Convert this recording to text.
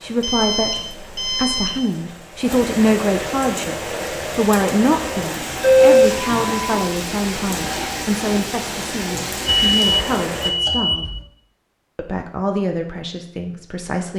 She replied that, as to hanging, she thought it no great hardship, for were it not for that, every cowardly fellow would turn pirate, and so infest the seas, and no courage would starve. Put back all the other precious things precisely